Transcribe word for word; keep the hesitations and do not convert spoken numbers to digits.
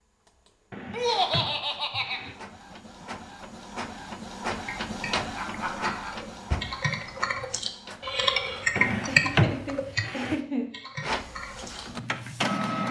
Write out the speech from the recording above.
(no speech)